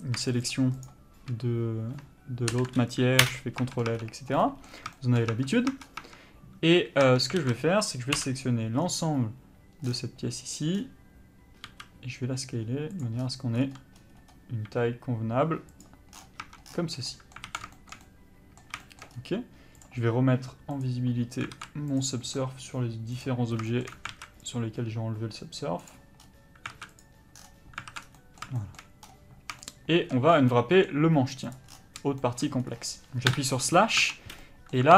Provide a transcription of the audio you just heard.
une sélection de l'autre matière, je fais CTRL-L, etc. Vous en avez l'habitude. Et ce que je vais faire, c'est que je vais sélectionner l'ensemble de cette pièce ici, et je vais la scaler de manière à ce qu'on ait une taille convenable, comme ceci. Ok. Je vais remettre en visibilité mon subsurf sur les différents objets sur lesquels j'ai enlevé le subsurf. Voilà. Et on va unwrapper le manche-tien, autre partie complexe. J'appuie sur slash, et là,